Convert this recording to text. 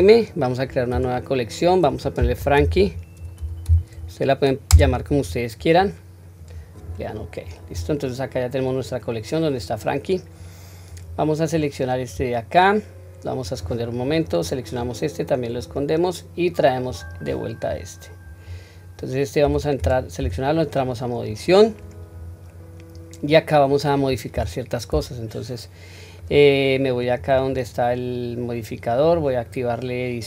Vamos a crear una nueva colección, vamos a ponerle Frankie. Ustedes la pueden llamar como ustedes quieran. Le dan OK. Listo, entonces acá ya tenemos nuestra colección donde está Frankie. Vamos a seleccionar este de acá. Lo vamos a esconder un momento. Seleccionamos este, también lo escondemos y traemos de vuelta este. Entonces este vamos a entrar, seleccionarlo, entramos a modo edición. Y acá vamos a modificar ciertas cosas. Entonces me voy acá donde está el modificador. Voy a activarle edición.